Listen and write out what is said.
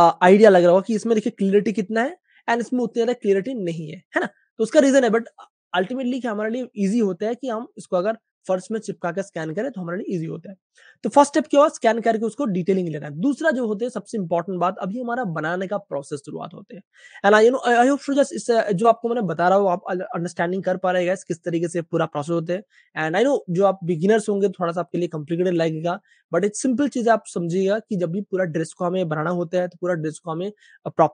Idea लग रहा होगा कि इसमें देखिए क्लियरिटी कितना है एंड इसमें उतनी ज्यादा क्लियरिटी नहीं है ना, तो उसका रीजन है। बट अल्टीमेटली क्या हमारे लिए इजी होता है कि हम इसको अगर फर्स्ट में चिपका के स्कैन करें तो हमारे लिए इजी होता है। तो फर्स्ट स्टेप क्या हुआ, स्कैन करके उसको डिटेलिंग लेना है। दूसरा जो होते है सबसे इंपॉर्टेंट बात, अभी हमारा बनाने का प्रोसेस शुरुआत होते हैं। And I hope so just जो आपको मैंने बता रहा हूँ आप अंडरस्टैंडिंग कर पा रहे हैं किस तरीके से पूरा प्रोसेस होते हैं। एंड आई नो जो आप बिगिनर्स होंगे थोड़ा सा आपके लिए कॉम्प्लिकेटेड लगेगा, बट एक सिंपल चीज आप समझिएगा कि जब भी पूरा ड्रेस को हमें बनाना होता है तो पूरा ड्रेस को हमें